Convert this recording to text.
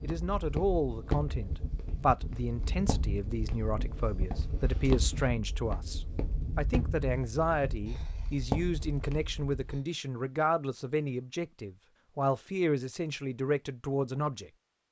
It is not at all the content, but the intensity of these neurotic phobias that appears strange to us. I think that anxiety is used in connection with a condition regardless of any objective, while fear is essentially directed towards an object.